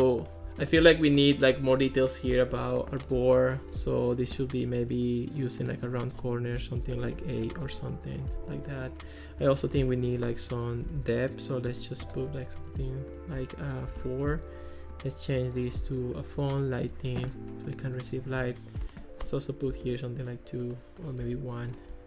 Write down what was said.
I feel like we need like more details here about our bore. So this should be maybe using like a round corner, something like 8 or something like that. I also think we need like some depth, so let's just put like something like 4. Let's change this to a font lighting so it can receive light. Let's also put here something like 2 or maybe 1.